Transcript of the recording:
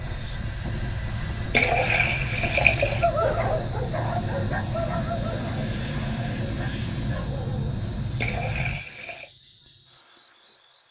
(no speech)